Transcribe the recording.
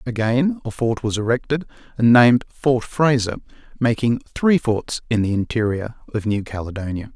Again, a fort was erected and named Fort Fraser, making 3 forts in the interior of New Caledonia.